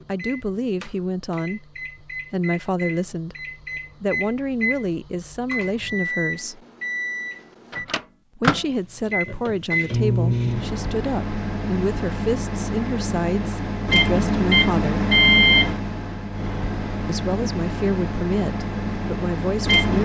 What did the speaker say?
"I do believe," he went on, and my father listened, "that Wandering Willie is some relation of hers." When she had set our porridge on the table, she stood up, and with her fists in her sides, addressed my father, as well as my fear would permit, but my voice was near